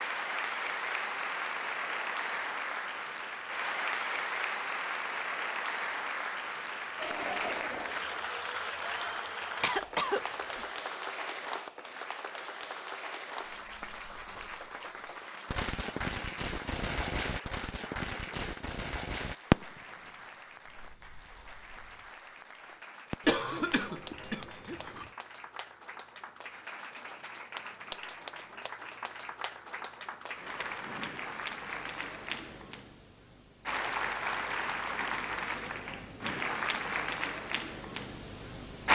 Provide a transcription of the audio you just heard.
(no speech)